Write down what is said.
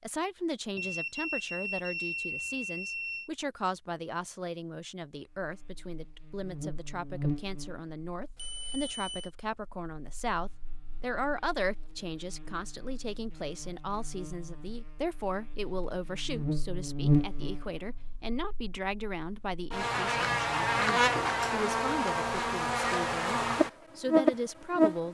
Aside from the changes of temperature that are due to the seasons, which are caused by the oscillating motion of the Earth between the limits of the Tropic of Cancer on the north and the Tropic of Capricorn on the south, there are other changes constantly taking place in all seasons of the year. Therefore, it will overshoot, so to speak, at the equator and not be dragged around by the increase of the who is fond of the quick speed, so that it is probable